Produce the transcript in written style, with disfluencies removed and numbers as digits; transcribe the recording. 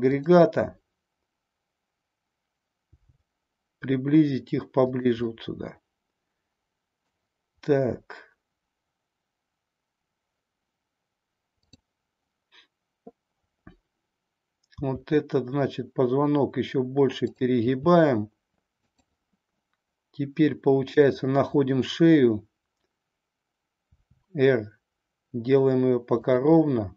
агрегата. Приблизить их поближе вот сюда. Так. Вот этот, значит, позвонок еще больше перегибаем. Теперь, получается, находим шею. R. Делаем ее пока ровно.